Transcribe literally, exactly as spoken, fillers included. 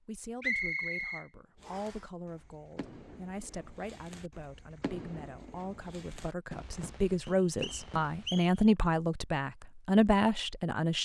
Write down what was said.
We sailed into a great harbor, all the color of gold, and I stepped right out of the boat on a big meadow, all covered with buttercups as big as roses. I and Anthony Pye looked back, unabashed and unashamed.